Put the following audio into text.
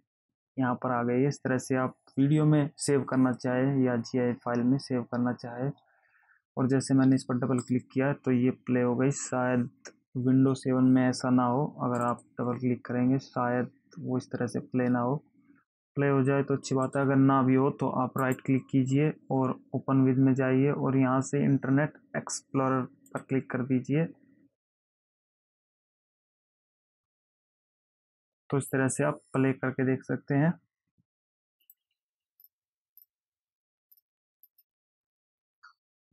यहाँ पर आ गई है। इस तरह से आप वीडियो में सेव करना चाहे या GIF फाइल में सेव करना चाहे। और जैसे मैंने इस पर डबल क्लिक किया तो ये प्ले हो गई। शायद विंडोज 7 में ऐसा ना हो, अगर आप डबल क्लिक करेंगे शायद वो इस तरह से प्ले ना हो। प्ले हो जाए तो अच्छी बात है, अगर ना भी हो तो आप राइट क्लिक कीजिए और ओपन विद में जाइए और यहाँ से इंटरनेट एक्सप्लोरर पर क्लिक कर दीजिए। तो इस तरह से आप प्ले करके देख सकते हैं।